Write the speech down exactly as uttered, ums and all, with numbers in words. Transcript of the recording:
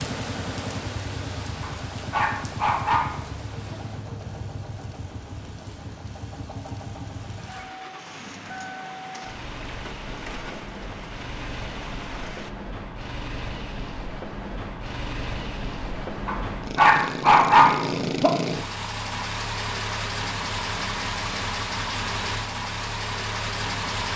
(no speech)